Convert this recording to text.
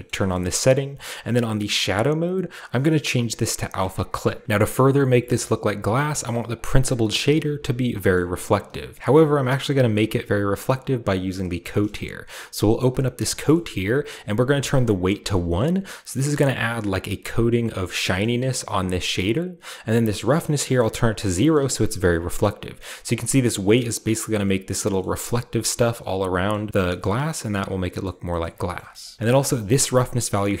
turn on this setting, and then on the shadow mode, I'm going to change this to alpha clip. Now to further make this look like glass, I want the principled shader to be very reflective. However, I'm actually going to make it very reflective by using the coat here. So we'll open up this coat here, and we're going to turn the weight to 1. So this is going to add like a coating of shininess on this shader. And then this roughness here, I'll turn it to 0 so it's very reflective. So you can see this weight is basically going to make this little reflective stuff all around the glass, and that will make it look more like glass. And then also this roughness value